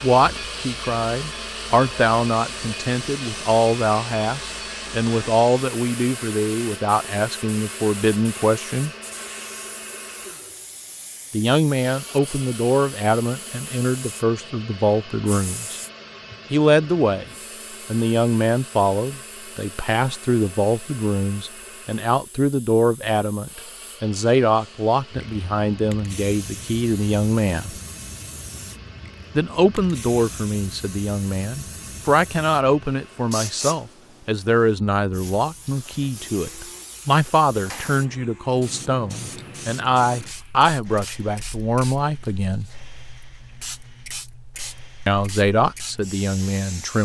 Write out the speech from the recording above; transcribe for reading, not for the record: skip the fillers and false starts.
"What," he cried, "art thou not contented with all thou hast, and with all that we do for thee, without asking the forbidden question?" The young man opened the door of adamant and entered the first of the vaulted rooms. He led the way, and the young man followed. They passed through the vaulted rooms and out through the door of adamant, and Zadok locked it behind them and gave the key to the young man. "Then open the door for me," said the young man, "for I cannot open it for myself, as there is neither lock nor key to it. My father turned you to cold stone, and I have brought you back to warm life again." "Now, Zadok," said the young man, trembling